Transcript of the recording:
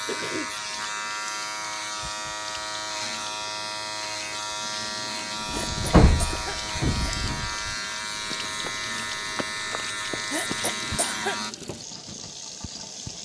(no speech)